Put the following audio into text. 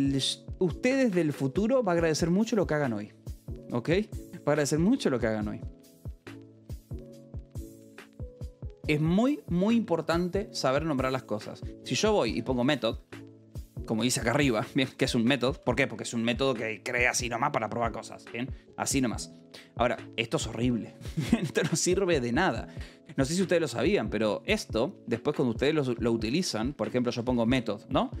ustedes del futuro va a agradecer mucho lo que hagan hoy. ¿Ok? Va a agradecer mucho lo que hagan hoy. Es muy, muy importante saber nombrar las cosas. Si yo voy y pongo method, como dice acá arriba, bien, que es un method. ¿Por qué? Porque es un método que crea así nomás para probar cosas, ¿bien? Así nomás. Ahora, esto es horrible. Esto no sirve de nada. No sé si ustedes lo sabían, pero esto, después cuando ustedes lo utilizan, por ejemplo, yo pongo method, ¿no?